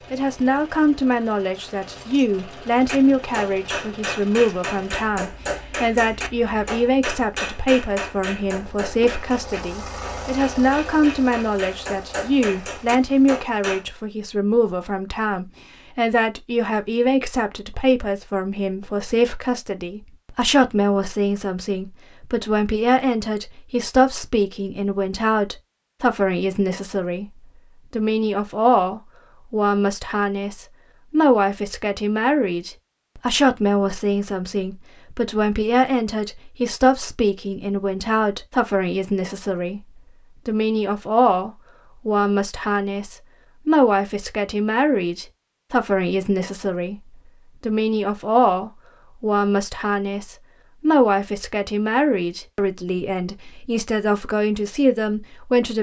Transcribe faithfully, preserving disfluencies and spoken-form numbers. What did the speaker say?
It has now come to my knowledge that you lent him your carriage for his removal from town, and that you have even accepted papers from him for safe custody. It has now come to my knowledge that you lent him your carriage for his removal from town, and that you have even accepted papers from him for safe custody." A short man was saying something, but when Pierre entered, he stopped speaking and went out. "Suffering is necessary. The meaning of all. One must harness. My wife is getting married." A short man was saying something, but when Pierre entered, he stopped speaking and went out. "Suffering is necessary. The meaning of all. One must harness. My wife is getting married." "Suffering is necessary. The meaning of all. One must harness. My wife is getting married." Hurriedly, and instead of going to see them, went to the